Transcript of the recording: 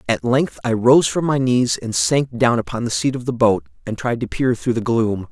At length I rose from my knees and sank down upon the seat of the boat and tried to peer through the gloom.